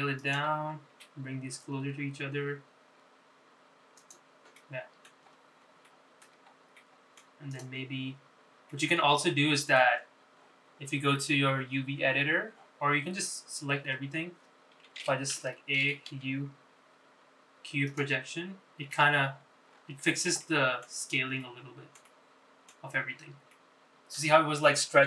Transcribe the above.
it down, bring these closer to each other. Yeah. And then maybe what you can also do is that if you go to your UV editor, or you can just select everything by just like AU cube projection, it fixes the scaling a little bit of everything. So see how it was like stretched